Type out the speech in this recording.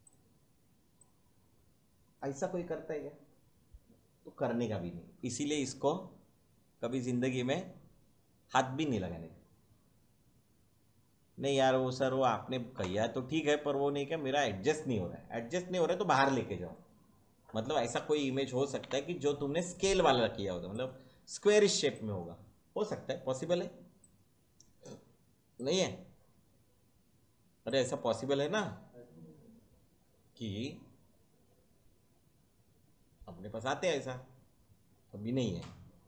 ऐसा कोई करता है क्या? तो करने का भी नहीं, इसीलिए इसको कभी जिंदगी में हाथ भी नहीं लगाने का। नहीं यार वो सर वो आपने कहा तो ठीक है, पर वो नहीं क्या मेरा एडजस्ट नहीं हो रहा है, एडजस्ट नहीं हो रहा है तो बाहर लेके जाओ। मतलब ऐसा कोई इमेज हो सकता है कि जो तुमने स्केल वाला किया होगा, मतलब स्क्वायर शेप में होगा, हो सकता है, पॉसिबल है? नहीं है? अरे ऐसा पॉसिबल है ना कि अपने पास आते हैं, ऐसा अभी नहीं है।